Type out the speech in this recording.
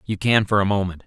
You can for a moment.